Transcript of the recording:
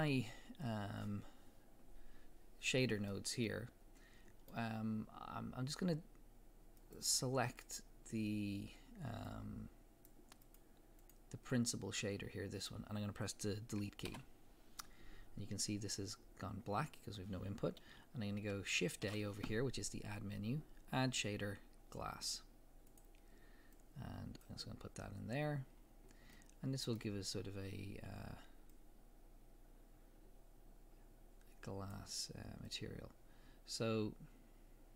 my shader nodes here, I'm just going to select the principal shader here, this one, and I'm going to press the delete key. And you can see this has gone black because we have no input. And I'm going to go Shift A over here, which is the add menu, add shader glass. And I'm just going to put that in there. And this will give us sort of a glass material. So